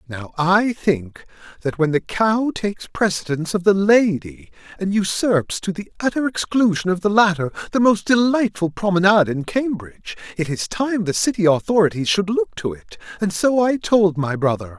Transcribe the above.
Now, I think that when the cow takes precedence of the lady, and usurps to the utter exclusion of the latter the most delightful promenade in Cambridge, it is time the city authorities should look to it, and so I told my brother.